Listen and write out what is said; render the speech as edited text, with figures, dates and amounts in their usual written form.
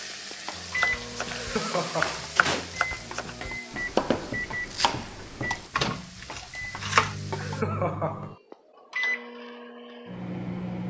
(no speech)